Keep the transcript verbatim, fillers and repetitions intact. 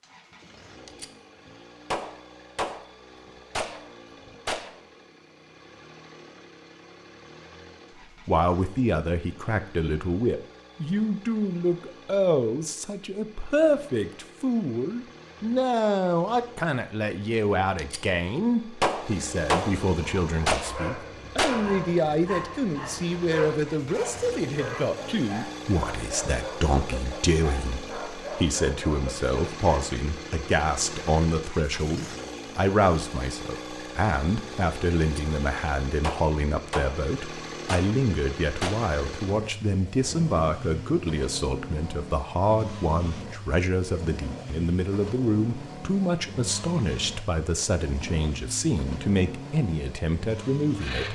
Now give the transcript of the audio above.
While with the other he cracked a little whip. "You do look, oh, such a perfect fool." "No, I cannot let you out again," he said before the children could speak. "Only the eye that couldn't see wherever the rest of it had got to." "What is that donkey doing?" he said to himself, pausing, aghast on the threshold. I roused myself, and, after lending them a hand in hauling up their boat, I lingered yet a while to watch them disembark a goodly assortment of the hard-won treasures of the deep in the middle of the room, too much astonished by the sudden change of scene to make any attempt at removing it.